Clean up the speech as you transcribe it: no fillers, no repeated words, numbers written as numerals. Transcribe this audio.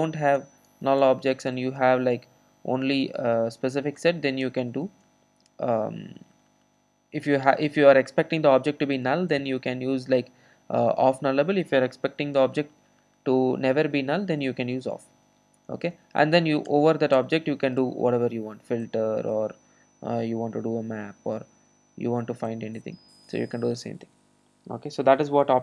don't have null objects and you have like only a specific set, then you can do if you are expecting the object to be null, then you can use like off nullable. If you are expecting the object to never be null, then you can use off. Okay, and then you over that object you can do whatever you want, filter, or you want to do a map, or you want to find anything, so you can do the same thing. Okay, so that is what